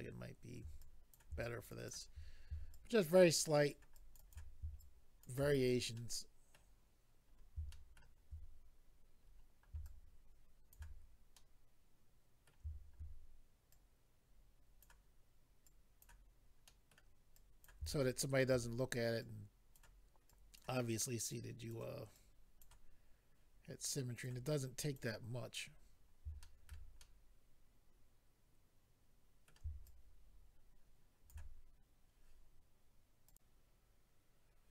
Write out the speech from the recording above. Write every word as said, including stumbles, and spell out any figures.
it might be better for this. Just very slight variations. So that somebody doesn't look at it and obviously see that you uh, had symmetry, and it doesn't take that much.